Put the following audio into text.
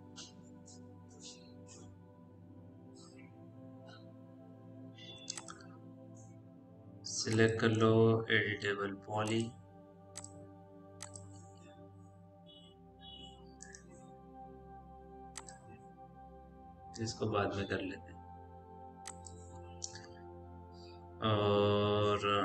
Select कर लो editable poly, इसको बाद में कर लेते हैं। और